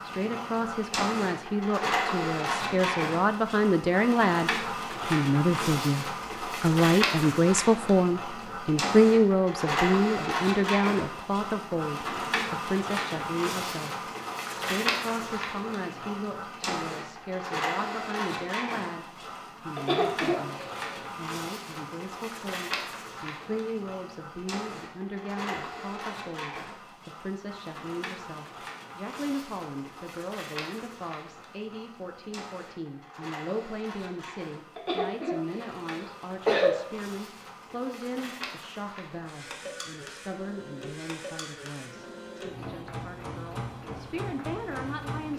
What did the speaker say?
Straight across his comrades he looked, to where, scarce a rod behind the daring lad, came another figure, a light and graceful form, in clinging robes of blue and undergown of cloth of gold, the Princess Jacqueline herself. Straight across his comrades he looked, to where, scarce a rod behind the daring lad, came another figure, a light and graceful form, in clinging robes of blue and undergown of cloth of gold, the Princess Jacqueline herself. Jacqueline of Holland, the girl of the land of fogs, AD 1414, on the low plain beyond the city, knights and men-at-arms, archers and spearmen, closed in the shock of battle, and a stubborn and daring fight it was. The gentle-hearted girl, spear and banner are not lions